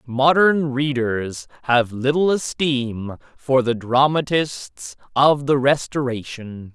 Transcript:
Modern readers have little esteem for the dramatists of the Restoration.